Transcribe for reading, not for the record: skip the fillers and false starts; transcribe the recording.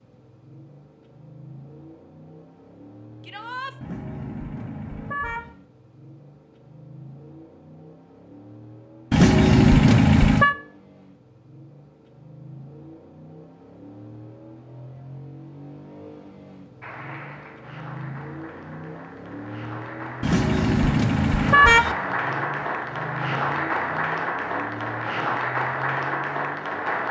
Get off!